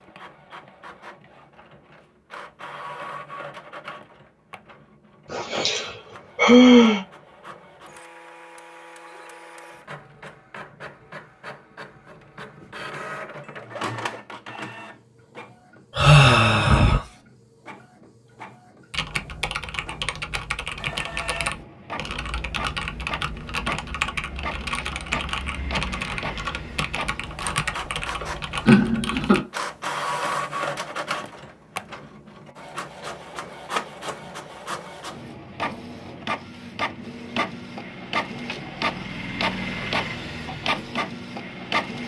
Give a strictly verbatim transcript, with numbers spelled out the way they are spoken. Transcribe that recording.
(no speech)